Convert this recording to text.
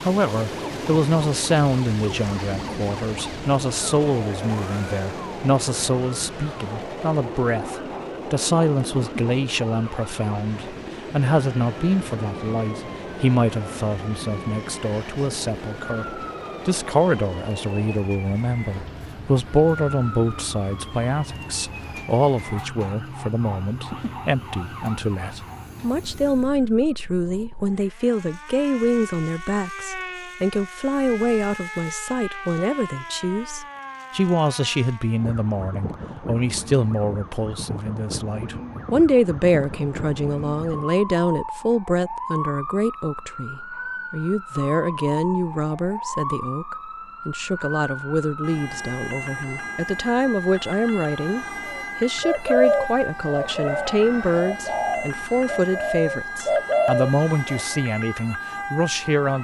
However, there was not a sound in the John Jack quarters, not a soul was moving there, not a soul speaking, not a breath. The silence was glacial and profound, and had it not been for that light, he might have thought himself next door to a sepulchre. This corridor, as the reader will remember, was bordered on both sides by attics, all of which were, for the moment, empty and to let. Much they'll mind me truly when they feel the gay wings on their backs, and can fly away out of my sight whenever they choose. She was as she had been in the morning, only still more repulsive in this light. One day the bear came trudging along and lay down at full breadth under a great oak tree. "Are you there again, you robber?" said the oak, and shook a lot of withered leaves down over him. At the time of which I am writing, his ship carried quite a collection of tame birds and 4-footed favourites. And the moment you see anything, rush here on